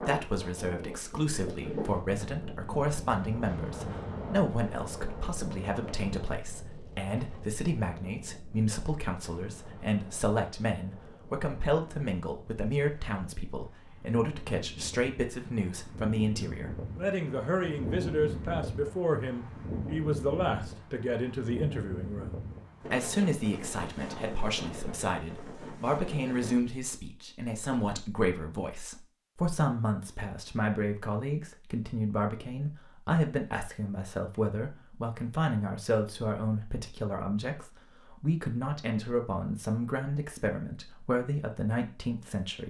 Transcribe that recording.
That was reserved exclusively for resident or corresponding members. No one else could possibly have obtained a place, and the city magnates, municipal councilors, and select men were compelled to mingle with the mere townspeople in order to catch stray bits of news from the interior. Letting the hurrying visitors pass before him, he was the last to get into the interviewing room. As soon as the excitement had partially subsided, Barbicane resumed his speech in a somewhat graver voice. For some months past, my brave colleagues, continued Barbicane, I have been asking myself whether, while confining ourselves to our own particular objects, we could not enter upon some grand experiment worthy of the 19th century.